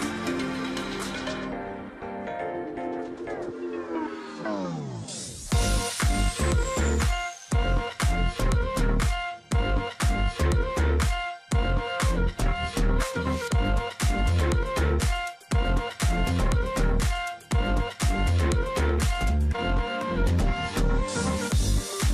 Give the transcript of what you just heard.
(no speech)